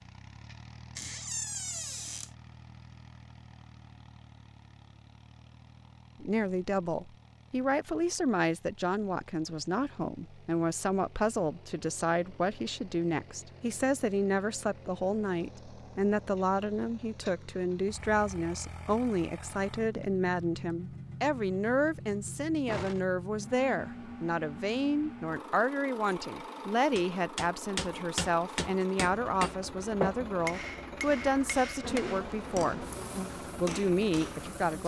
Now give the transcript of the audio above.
Nearly double. He rightfully surmised that John Watkins was not home and was somewhat puzzled to decide what he should do next. He says that he never slept the whole night and that the laudanum he took to induce drowsiness only excited and maddened him. Every nerve and sinew of a nerve was there, not a vein nor an artery wanting. Letty had absented herself, and in the outer office was another girl who had done substitute work before. Will do me if you've got a